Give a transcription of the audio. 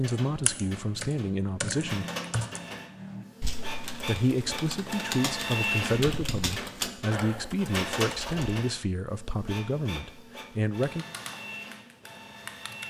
of Montesquieu from standing in opposition, that he explicitly treats of a confederate republic as the expedient for extending the sphere of popular government, and